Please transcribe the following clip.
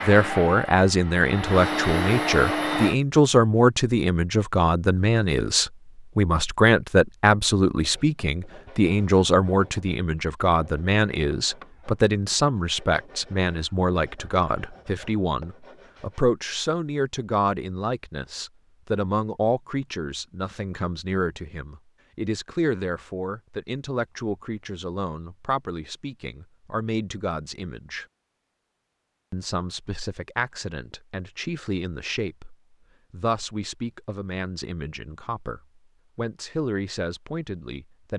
Therefore, as in their intellectual nature, the angels are more to the image of God than man is. We must grant that, absolutely speaking, the angels are more to the image of God than man is, but that in some respects man is more like to God. 51. Approach so near to God in likeness, that among all creatures nothing comes nearer to him. It is clear, therefore, that intellectual creatures alone, properly speaking, are made to God's image in some specific accident, and chiefly in the shape. Thus we speak of a man's image in copper. Whence Hilary says pointedly that